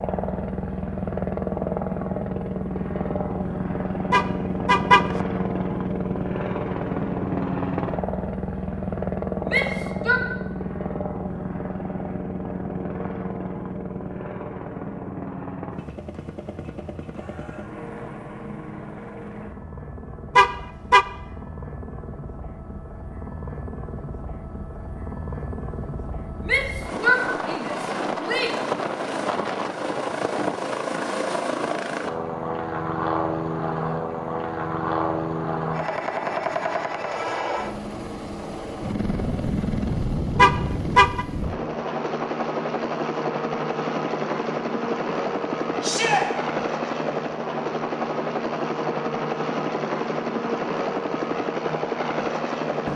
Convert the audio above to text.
(no speech)